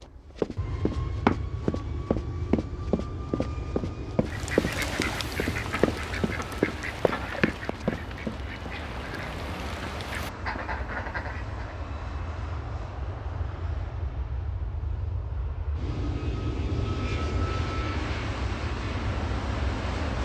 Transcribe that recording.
(no speech)